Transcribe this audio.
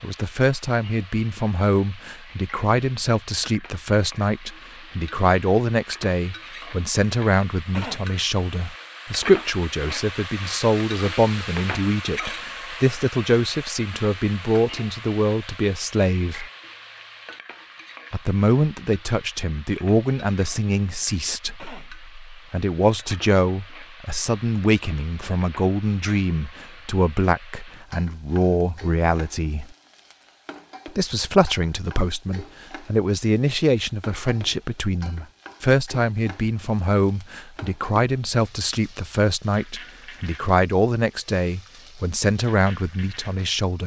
It was the first time he had been from home, and he cried himself to sleep the first night, and he cried all the next day, when sent around with meat on his shoulder. The scriptural Joseph had been sold as a bondman into Egypt. This little Joseph seemed to have been brought into the world to be a slave. At the moment that they touched him, the organ and the singing ceased, and it was to Joe a sudden wakening from a golden dream to a black and raw reality. This was flattering to the postman, and it was the initiation of a friendship between them. First time he had been from home, and he cried himself to sleep the first night, and he cried all the next day, when sent around with meat on his shoulder.